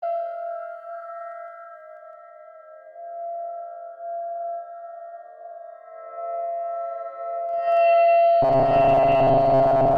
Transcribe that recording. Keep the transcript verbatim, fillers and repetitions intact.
(no speech)